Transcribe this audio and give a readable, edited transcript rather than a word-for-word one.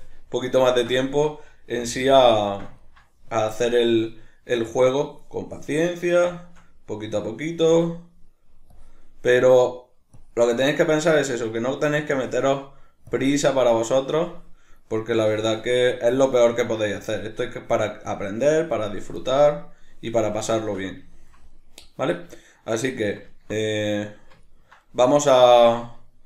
poquito más de tiempo en sí a hacer el juego con paciencia, poquito a poquito. Pero lo que tenéis que pensar es eso, que no tenéis que meteros prisa para vosotros, porque la verdad que es lo peor que podéis hacer. Esto es para aprender, para disfrutar y para pasarlo bien, ¿vale? Así que vamos a